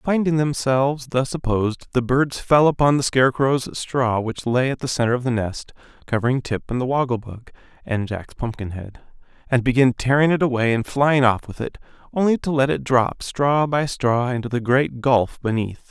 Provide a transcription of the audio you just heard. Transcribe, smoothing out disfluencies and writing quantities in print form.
Finding themselves thus opposed, the birds fell upon the Scarecrow's straw, which lay at the center of the nest, covering Tip and the Wogglebug and Jack's Pumpkinhead, and began tearing it away and flying off with it, only to let it drop straw by straw into the great gulf beneath.